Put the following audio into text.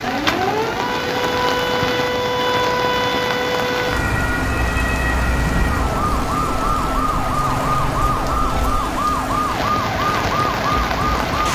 (no speech)